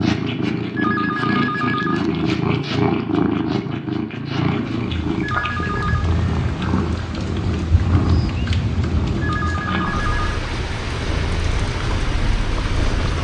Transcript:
(no speech)